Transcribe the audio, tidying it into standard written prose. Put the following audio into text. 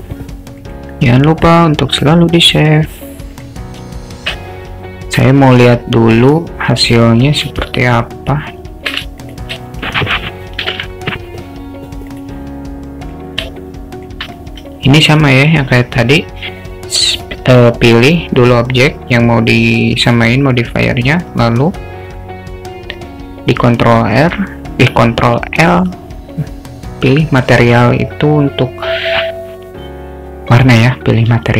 Jangan lupa untuk selalu di save. Saya mau lihat dulu hasilnya seperti apa. Ini sama ya yang kayak tadi. Pilih dulu objek yang mau disamain modifiernya, lalu di Ctrl R, di Ctrl L, pilih material itu untuk warna ya, pilih material.